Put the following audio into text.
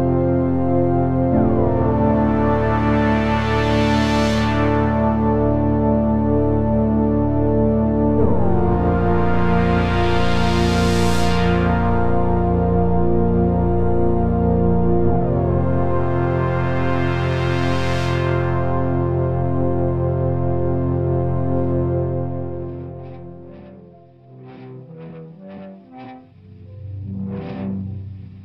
(no speech)